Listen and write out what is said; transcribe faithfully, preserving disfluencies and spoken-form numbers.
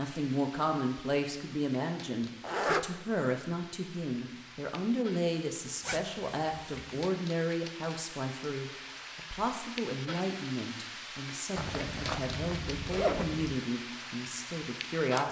Nothing more commonplace could be imagined, but to her, if not to him, there underlay this especial act of ordinary housewifery, a possible enlightenment on a subject which had held the whole community in a state of curiosity.